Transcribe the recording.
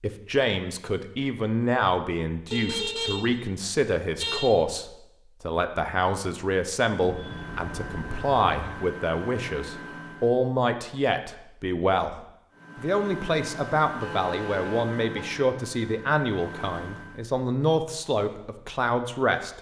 If James could even now be induced to reconsider his course, to let the houses reassemble, and to comply with their wishes, all might yet be well. The only place about the valley where one may be sure to see the annual kind is on the north slope of Cloud's Rest,